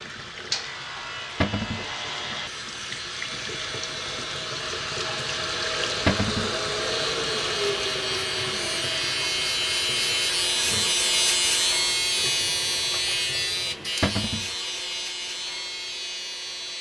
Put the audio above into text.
(no speech)